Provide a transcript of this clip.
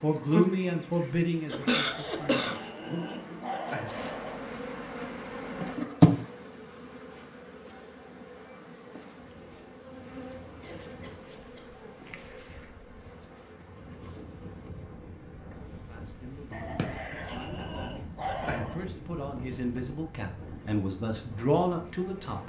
For gloomy and forbidding is the perfect timing. Fast in the bottom, first put on his invisible cap and was thus drawn up to the top